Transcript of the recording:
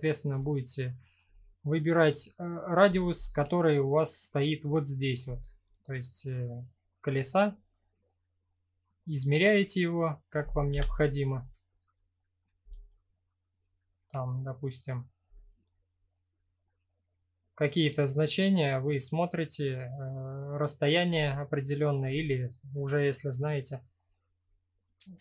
соответственно, будете выбирать радиус, который у вас стоит вот здесь вот. То есть колеса. Измеряете его, как вам необходимо. Там, допустим, какие-то значения вы смотрите, расстояние определенное, или уже, если знаете,